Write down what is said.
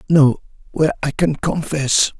No, well, I can confess.